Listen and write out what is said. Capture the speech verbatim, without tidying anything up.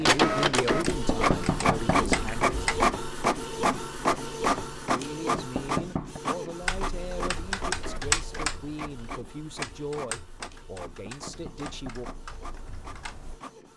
Maybe we can be open to like where we just hang out. Aliens mean, for the light air of Egypt's graceful queen, profuse of joy, or against it did she walk?